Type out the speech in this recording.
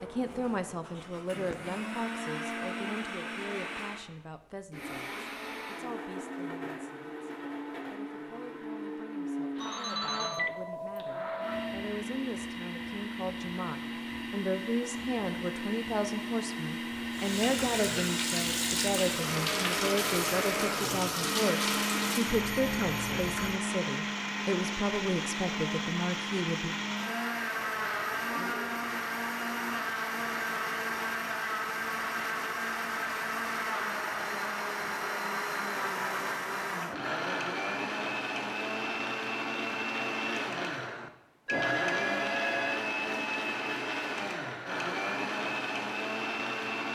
I can't throw myself into a litter of young foxes or get into a fury of passion about pheasants' eggs. It's all beastly nonsense. But if a fellow could only bring himself to care about it, that wouldn't matter. Now there was in this town a king called Jamaat, under whose hand were 20,000 horsemen, and there gathered themselves together to him from the villages other 50,000 horse, who pitched their tents facing the city. It was probably expected that the Marquis would be...